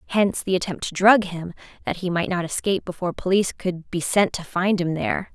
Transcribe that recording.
hence the attempt to drug him, that he might not escape before police could be sent to find him there.